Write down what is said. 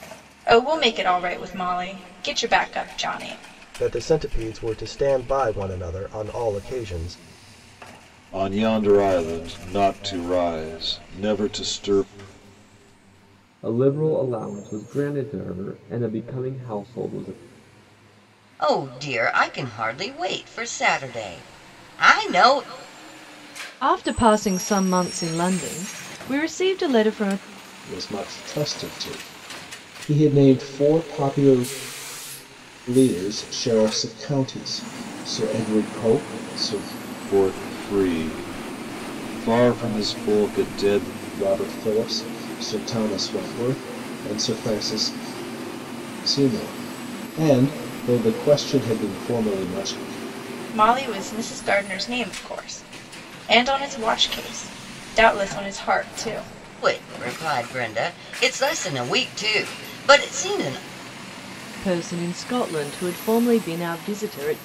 Oh, we'll make it all right with Molly. Get your back up, Johnny. That the centipedes were to stand by one another on all occasions. On yonder island, not to rise, never to stir. A liberal allowance was granted to her, and a becoming household was. Oh dear, I can hardly wait for Saturday. I know. After passing some months in London, we received a letter from was much trusted to. He had named 4 popular leaders sheriffs of counties: Sir Edward Coke, Sir Fort Free. Far from his bulk a dead Robert Phillips, Sir Thomas Wentworth, and Sir Francis Seymour. And, though the question had been formerly much, Molly was Mrs. Gardner's name, of course, and on his watch case, doubtless on his heart, too. Wait, replied Brenda, it's less than a week, too, but it seemed an person in Scotland who had formerly been our visitor at